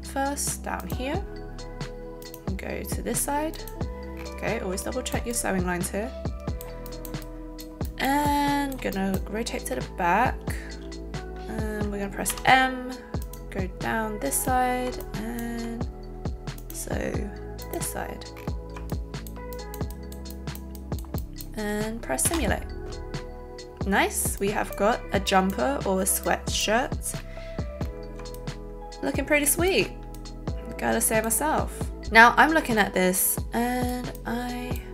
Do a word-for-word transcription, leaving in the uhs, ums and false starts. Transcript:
first down here, and go to this side. Okay, always double check your sewing lines here. And gonna rotate to the back, and we're gonna press M, go down this side, and sew this side. And press simulate. Nice, we have got a jumper or a sweatshirt. Looking pretty sweet, gotta say myself. Now I'm looking at this and I